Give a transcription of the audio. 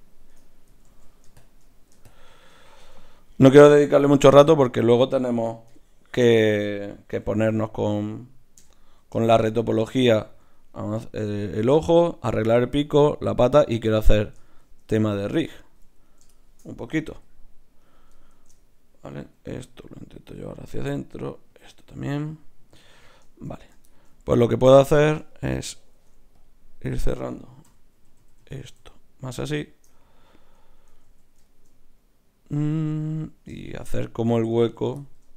No quiero dedicarle mucho rato porque luego tenemos que ponernos con la retopología, el ojo, arreglar el pico, la pata, y quiero hacer tema de rig un poquito, ¿vale? Esto lo intento llevar hacia adentro, esto también, vale. Pues lo que puedo hacer es ir cerrando esto más así y hacer como el hueco